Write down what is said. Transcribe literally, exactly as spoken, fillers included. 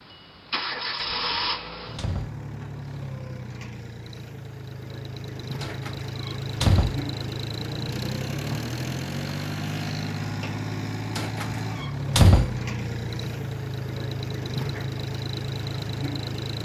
(no speech)